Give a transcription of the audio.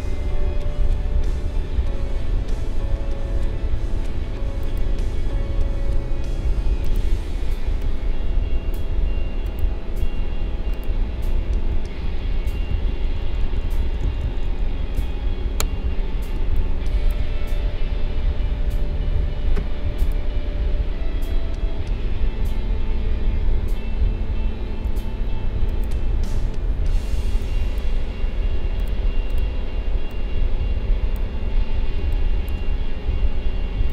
(no speech)